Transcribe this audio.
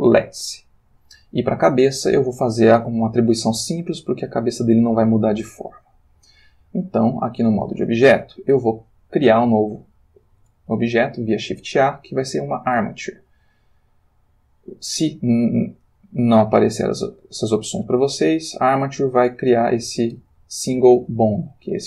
let's. E para a cabeça eu vou fazer uma atribuição simples, porque a cabeça dele não vai mudar de forma. Então, aqui no modo de objeto, eu vou criar um novo objeto via Shift-A, que vai ser uma armature. Se não aparecer essas opções para vocês, a armature vai criar esse single bone, que é esse